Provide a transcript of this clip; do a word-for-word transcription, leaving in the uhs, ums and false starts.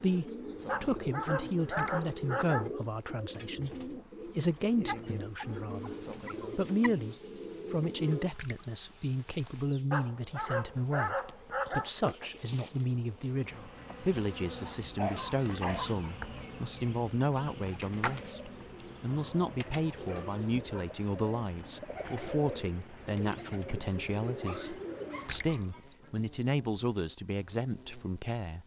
The "took him and healed him and let him go" of our translation is against the notion rather, but merely from its indefiniteness being capable of meaning that he sent him away. But such is not the meaning of the original. Privileges the system bestows on some must involve no outrage on the rest, and must not be paid for by mutilating other lives or thwarting their natural potentialities. Sting, when it enables others to be exempt from care,